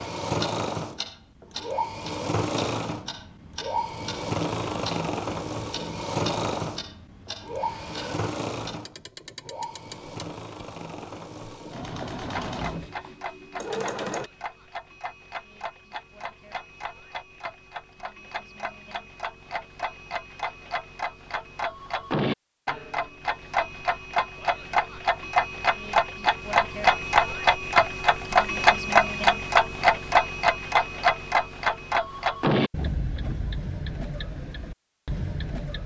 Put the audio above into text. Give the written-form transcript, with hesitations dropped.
(no speech)